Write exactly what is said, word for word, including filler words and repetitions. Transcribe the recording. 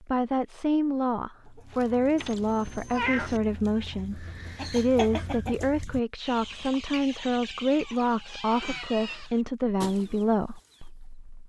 By that same law, for there is a law for every sort of motion, it is that the earthquake shock sometimes hurls great rocks off a cliff into the valley below.